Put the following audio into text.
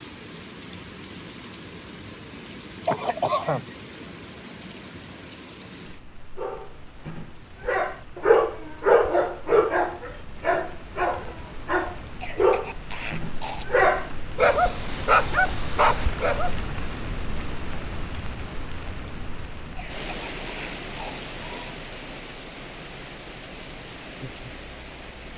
(no speech)